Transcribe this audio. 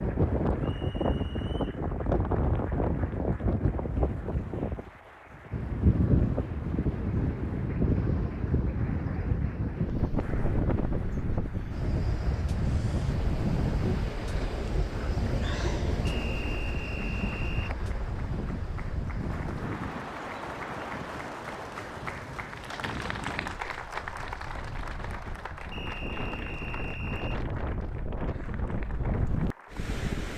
(no speech)